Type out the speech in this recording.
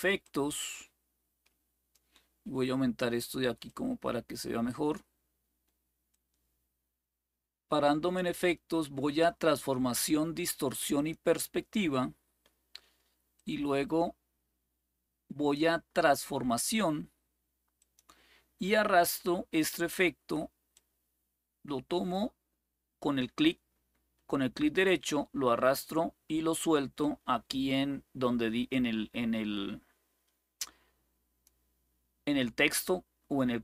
efectos. Voy a aumentar esto de aquí como para que se vea mejor. Parándome en efectos, voy a transformación, distorsión y perspectiva. Y luego voy a transformación y arrastro este efecto. Lo tomo con el clic derecho, lo arrastro y lo suelto aquí en donde en el texto o en el